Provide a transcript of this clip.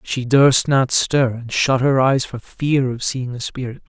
She durst not stir, and shut her eyes for fear of seeing a spirit.